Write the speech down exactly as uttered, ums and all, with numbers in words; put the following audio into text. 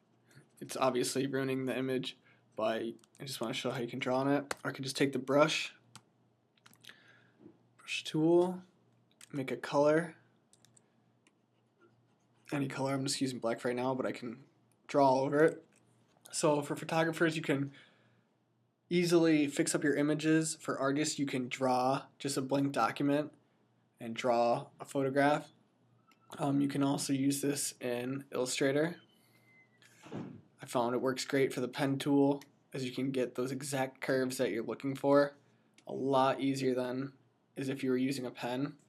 It's obviously ruining the image, but I just want to show how you can draw on it. Or I can just take the brush, brush tool, make a color, any color. I'm just using black right now, but I can draw all over it. So for photographers, you can easily fix up your images. For artists, you can draw just a blank document and draw a photograph. Um, you can also use this in Illustrator. I found it works great for the pen tool, as you can get those exact curves that you're looking for a lot easier than as if you were using a pen.